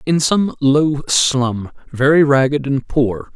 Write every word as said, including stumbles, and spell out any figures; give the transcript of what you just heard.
In some low slum, very ragged and poor,